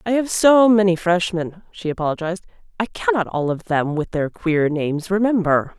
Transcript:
"I have so many freshmen," she apologized. "I cannot all of them with their queer names remember."